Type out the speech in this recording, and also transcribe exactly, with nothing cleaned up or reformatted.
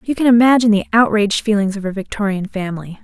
You can imagine the outraged feelings of her Victorian family.